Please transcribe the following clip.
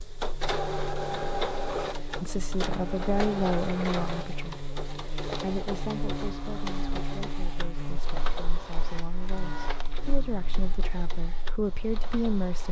consisted of a very low or middle aperture and it resembled those buildings which regularly construct themselves along walls in the direction of the traveller who appeared to be immersed